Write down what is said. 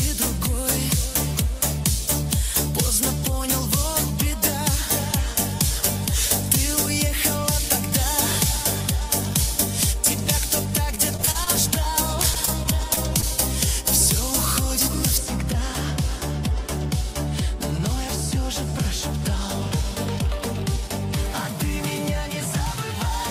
(no speech)